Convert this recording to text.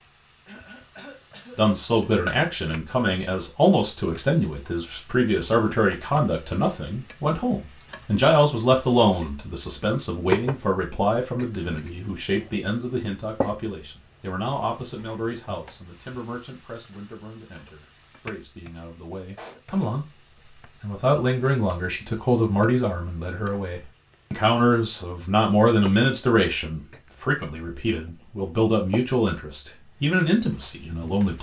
done so good an action and coming as almost to extenuate his previous arbitrary conduct to nothing, went home. And Giles was left alone to the suspense of waiting for a reply from the divinity who shaped the ends of the Hintock population. They were now opposite Milbury's house, and the timber merchant pressed Winterbourne to enter, Grace being out of the way. "Come along." And without lingering longer, she took hold of Marty's arm and led her away. Encounters of not more than a minute's duration, frequently repeated, will build up mutual interest, even an intimacy in a lonely place.